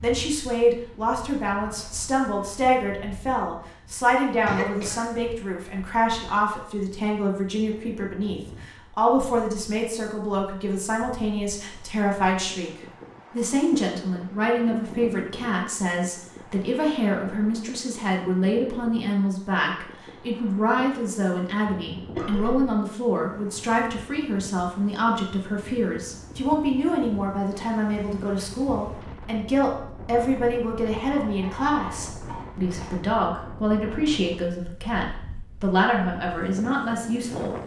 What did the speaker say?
Then she swayed, lost her balance, stumbled, staggered, and fell, sliding down over the sun-baked roof and crashing off it through the tangle of Virginia creeper beneath, all before the dismayed circle below could give a simultaneous, terrified shriek. The same gentleman, writing of a favorite cat, says that if a hair of her mistress's head were laid upon the animal's back, it would writhe as though in agony, and rolling on the floor, would strive to free herself from the object of her fears. She won't be new anymore by the time I'm able to go to school, and everybody will get ahead of me in class. These of the dog, while I'd appreciate those of the cat. The latter, however, is not less useful,